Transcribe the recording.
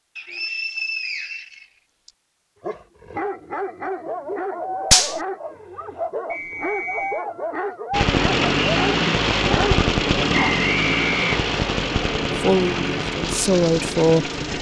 Fully moved and soloed for